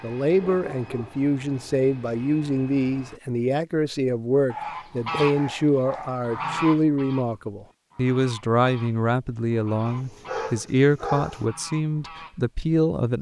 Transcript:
The labor and confusion saved by using these and the accuracy of work that they ensure are truly remarkable. He was driving rapidly along. His ear caught what seemed the peal of an